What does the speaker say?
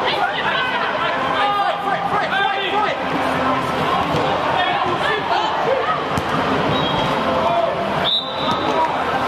(no speech)